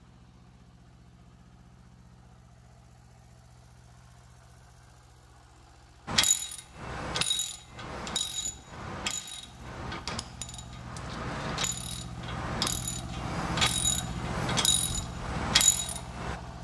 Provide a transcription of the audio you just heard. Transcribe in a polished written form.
(no speech)